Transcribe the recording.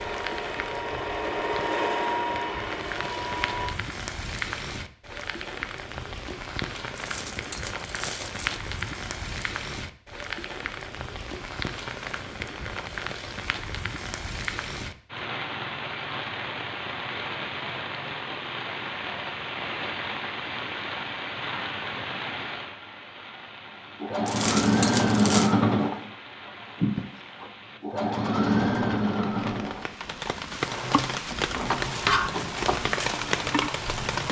(no speech)